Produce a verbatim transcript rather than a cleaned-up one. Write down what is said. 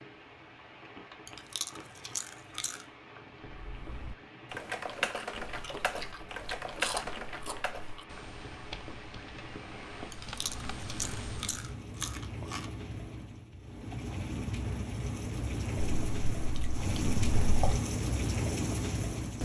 (no speech)